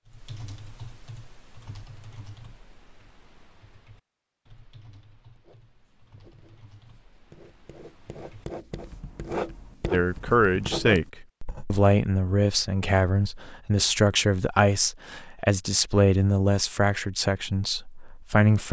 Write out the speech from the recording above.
Their courage's sake. Of light in the rifts and caverns, and the structure of the ice as displayed in the less fractured sections, finding